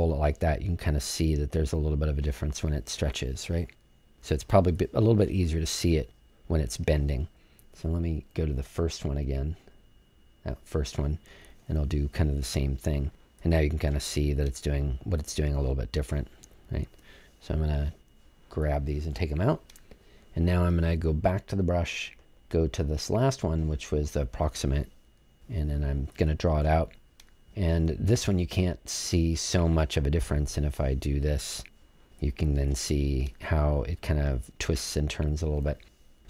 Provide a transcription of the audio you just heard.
hold it like that, you can kind of see that there's a little bit of a difference when it stretches, right? So it's probably a little bit easier to see it when it's bending. So let me go to the first one again, that first one, and I'll do kind of the same thing. And now you can kind of see that it's doing what it's doing a little bit different, right? So I'm going to grab these and take them out. And now I'm going to go back to the brush, go to this last one, which was the approximate, and then I'm going to draw it out. And this one you can't see so much of a difference, and if I do this, you can then see how it kind of twists and turns a little bit.